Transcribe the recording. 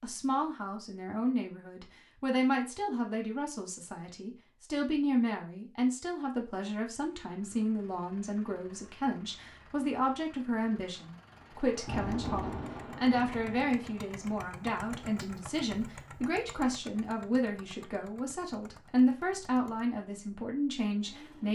a small house in their own neighbourhood, where they might still have Lady Russell's society, still be near Mary, and still have the pleasure of sometimes seeing the lawns and groves of Kellynch, was the object of her ambition. Quit Kellynch Hall, and after a very few days more of doubt and indecision, the great question of whither he should go was settled, and the first outline of this important change